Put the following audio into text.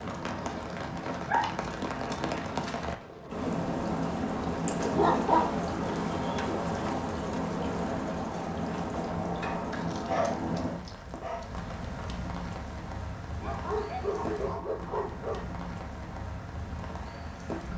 (no speech)